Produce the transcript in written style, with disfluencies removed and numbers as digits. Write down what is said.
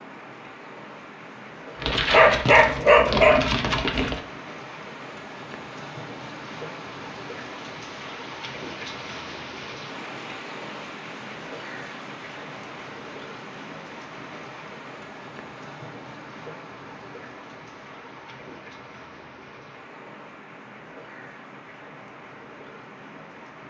(no speech)